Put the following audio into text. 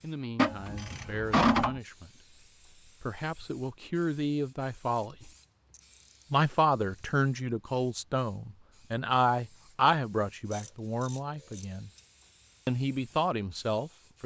In the meantime, bear thy punishment. Perhaps it will cure thee of thy folly. My father turned you to cold stone, and I have brought you back to warm life again." And he bethought himself, for